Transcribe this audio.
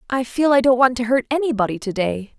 I feel I don't want to hurt anybody today.